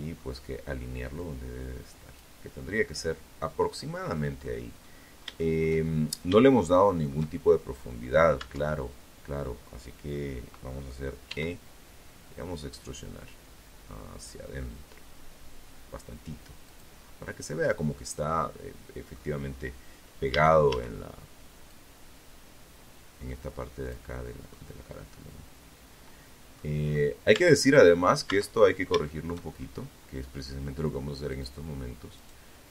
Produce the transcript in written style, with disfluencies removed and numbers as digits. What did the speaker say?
y pues que alinearlo donde debe estar, que tendría que ser aproximadamente ahí. No le hemos dado ningún tipo de profundidad, claro, así que vamos a hacer E y vamos a extrusionar hacia adentro bastantito para que se vea como que está efectivamente pegado en esta parte de acá de la carátula, ¿no? Hay que decir además que esto hay que corregirlo un poquito, que es precisamente lo que vamos a hacer en estos momentos.